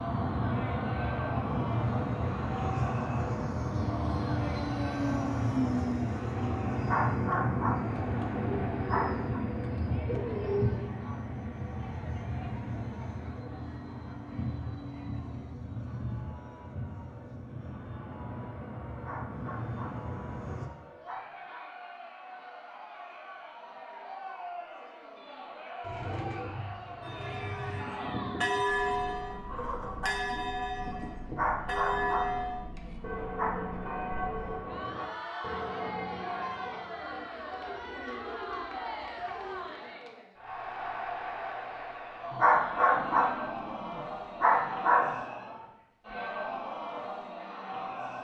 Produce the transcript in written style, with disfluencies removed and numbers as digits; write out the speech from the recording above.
(no speech)